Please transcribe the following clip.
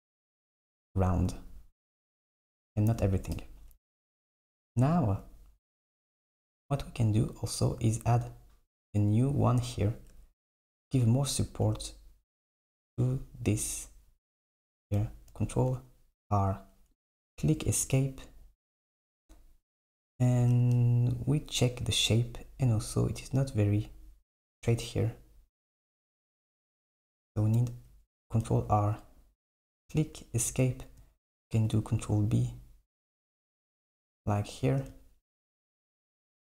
round, and not everything. Now, what we can do also is add a new one here, give more support to this here. Control R, click escape, and we check the shape, and also it is not very straight here, so we need Control R, click escape, you can do Control B like here,